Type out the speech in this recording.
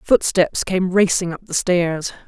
Footsteps came racing up the stairs.